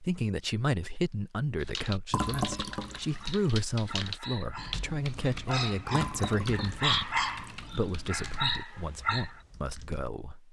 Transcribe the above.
Thinking that she might have hidden under the couch's rest, she threw herself on the floor to try and catch only a glance of her hidden form, but was disappointed once more. Must go.